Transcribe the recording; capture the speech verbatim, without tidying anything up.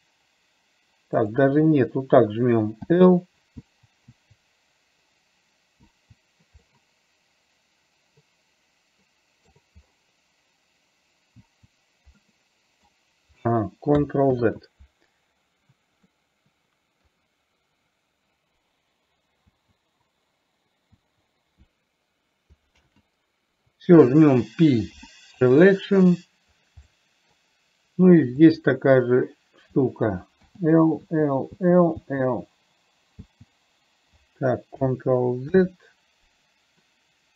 Так, даже нет. Вот так жмем L. А, контрол зет. Все, жмем P Selection. Ну и здесь такая же штука. L, L, L, L. Так, контрол зет.